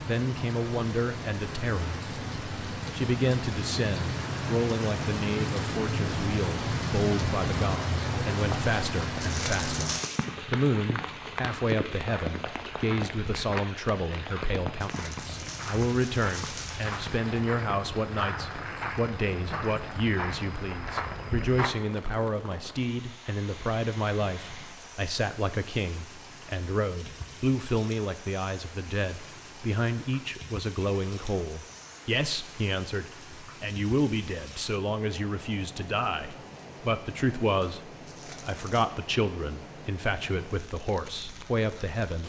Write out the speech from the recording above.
Then came a wonder and a terror. She began to descend, rolling like the nave of Fortune's wheel, bowled by the gods, and went faster and faster. The moon, halfway up the heaven, gazed with a solemn trouble in her pale countenance. "I will return, and spend in your house what nights, what days, what years you please. Rejoicing in the power of my steed, and in the pride of my life, I sat like a king, and rode. Blue fill me like the eyes of the dead. Behind each was a glowing coal." "Yes," he answered, "and you will be dead so long as you refuse to die." But the truth was, I forgot the children, infatuate with the horse. Way up the heaven,